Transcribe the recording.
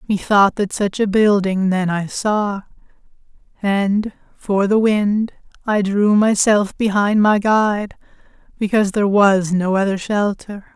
Methought that such a building then I saw, and, for the wind, I drew myself behind my guide, because there was no other shelter.